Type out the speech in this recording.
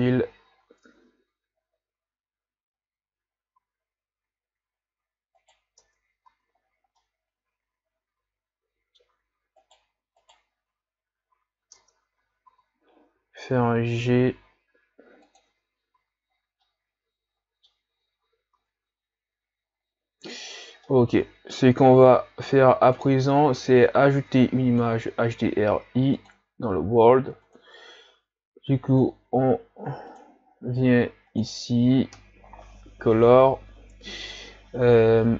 il fait un G ok, ce qu'on va faire à présent, c'est ajouter une image HDRI dans le world. Du coup, on vient ici, color, on